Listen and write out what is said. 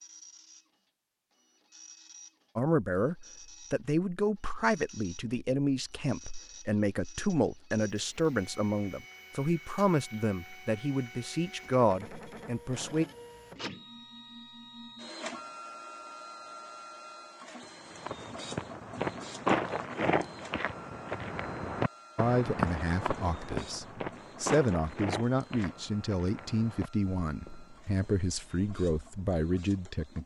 armor-bearer, that they would go privately to the enemy's camp and make a tumult and a disturbance among them. So he promised them that he would beseech God and persuade five and a half octaves. 7 octaves were not reached until 1851. Hamper his free growth by rigid technical